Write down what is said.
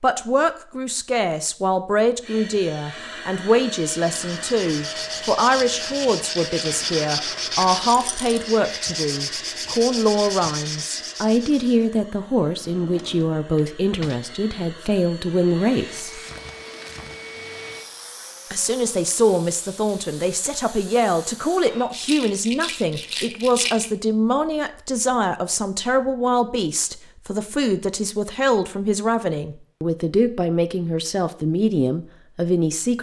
But work grew scarce while bread grew dear, and wages lessened too, for Irish hordes were bidders here, our half-paid work to do. Corn Law rhymes. I did hear that the horse in which you are both interested had failed to win the race. As soon as they saw Mr. Thornton, they set up a yell. To call it not human is nothing. It was as the demoniac desire of some terrible wild beast for the food that is withheld from his ravening. With the Duke by making herself the medium of any secret